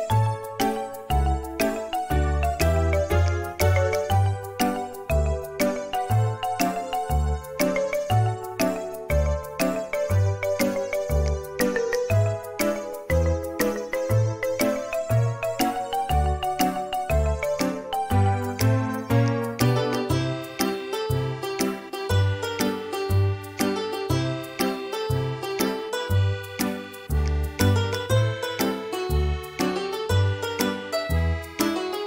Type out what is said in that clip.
(no speech)